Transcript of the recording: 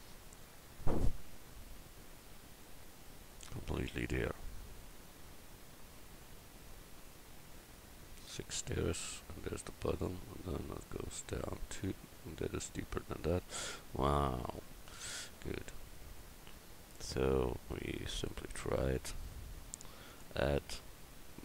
Completely there. 6 stairs, and there's the bottom, and then it goes down 2, and that is deeper than that. Wow, good. So we simply try it. Add